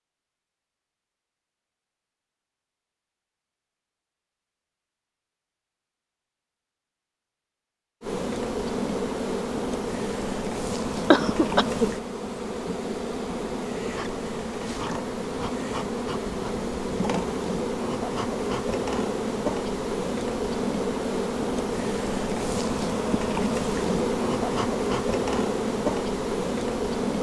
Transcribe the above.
(no speech)